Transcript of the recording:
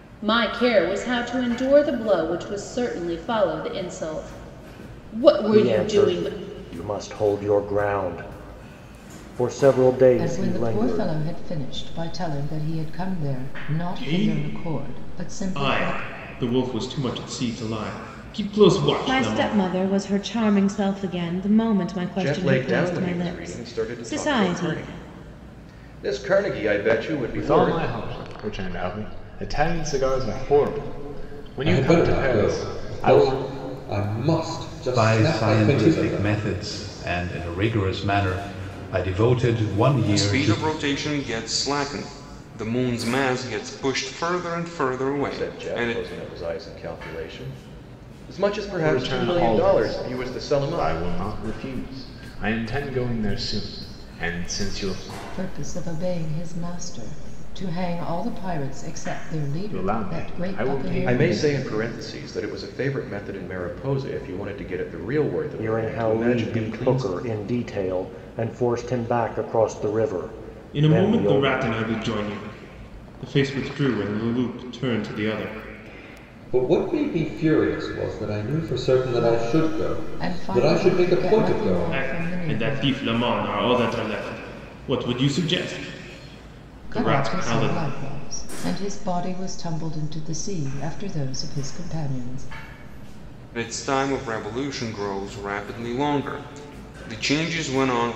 My care was how to endure the blow which would certainly follow the insult. What were you doing? You must hold your ground. For several days as when the poor fellow had finished by telling that he had come there not of his own accord, but simply the wolf was too much at sea to lie. Keep close watch. My stepmother was her charming self again the moment my question had passed my lips. Society. This Carnegie, I bet you, would be with all my heart, returned Alvin. Italian cigars are horrible. When you come to Paris, I must just by scientific methods and in a rigorous manner, I devoted 1 year. The speed of rotation gets slackened. The moon's mass gets pushed further and further away. Said Jack, closing up his eyes in calculation. As much as perhaps $2 million if he was to sell them up. I will not refuse. I intend going there soon. And since you'll purpose of obeying his master, to hang all the pirates except their leader, that great buccaneer. I may say in parentheses that it was a favorite method in Mariposa if you wanted to get at the real worth of it. Hearing how Lee beat Hooker in detail and forced him back across the river. In a moment the rat and I will join you. The face withdrew and Leloup turned to the other. But what made me furious was that I knew for certain that I should go, that I should make a point of going. And that thief Lamont are all that are left. What would you suggest? The rat howled. Likewise, and his body was tumbled into the sea after those of his companions. Its time of revolution grows rapidly longer. The changes went on